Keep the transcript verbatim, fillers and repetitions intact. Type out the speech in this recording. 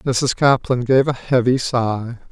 Missus Kaplan gave a heavy sigh.